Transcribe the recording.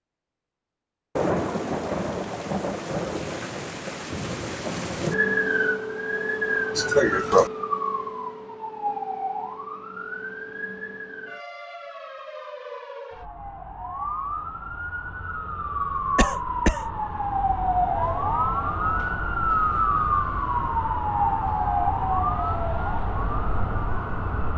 Just clear your throat.